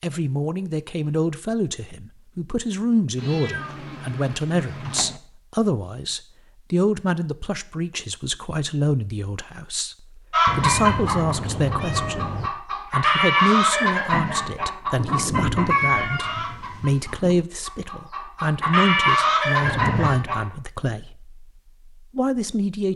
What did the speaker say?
Every morning there came an old fellow to him, who put his rooms in order and went on errands. Otherwise, the old man in the plush breeches was quite alone in the old house. The disciples asked their question, and he had no sooner answered it than he spat on the ground, made clay of the spittle, and anointed the eyes of the blind man with the clay. Why this mediator